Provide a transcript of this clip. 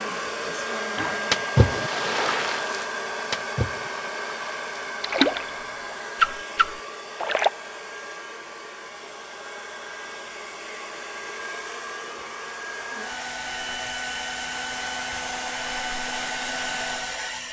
This one.